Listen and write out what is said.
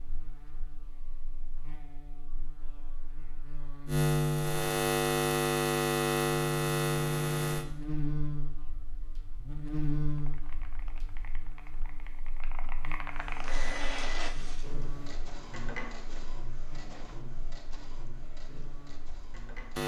(no speech)